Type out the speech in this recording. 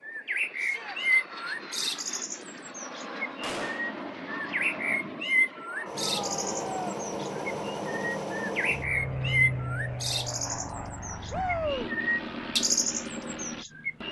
(no speech)